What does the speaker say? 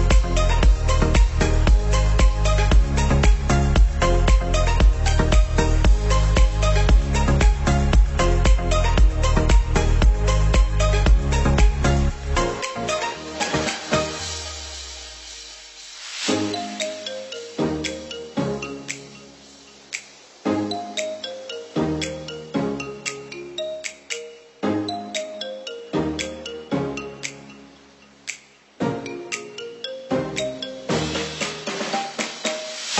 (no speech)